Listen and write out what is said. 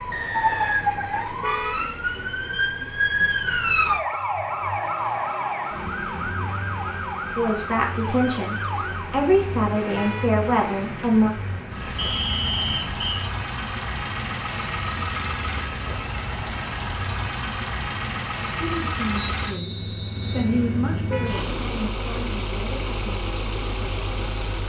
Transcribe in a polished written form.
Was rat detention every Saturday in fair weather and then he was much better.